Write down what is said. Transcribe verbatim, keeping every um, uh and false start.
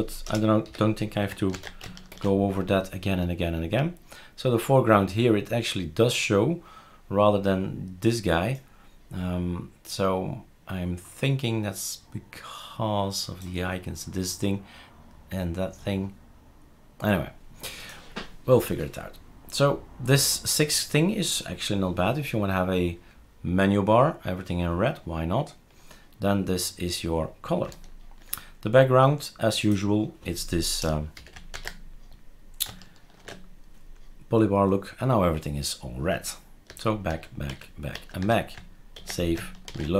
But I don't, don't think I have to go over that again and again and again. So the foreground here, it actually does show rather than this guy. Um, so I'm thinking that's because of the icons, this thing and that thing. Anyway, we'll figure it out. So this sixth thing is actually not bad. If you want to have a menu bar, everything in red, why not? Then this is your color. The background, as usual, it's this um, polybar look, and now everything is all red. So back, back, back, and back. Save, reload.